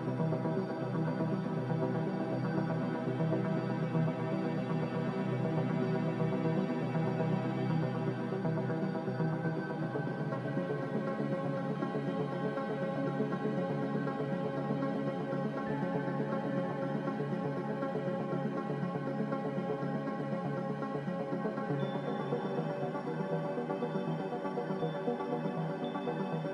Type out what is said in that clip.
(no speech)